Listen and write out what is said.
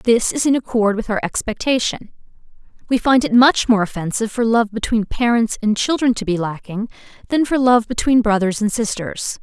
This is in accord with our expectation. We find it much more offensive for love between parents and children to be lacking than for love between brothers and sisters.